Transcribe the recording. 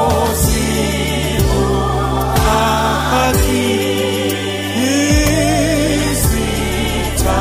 (no speech)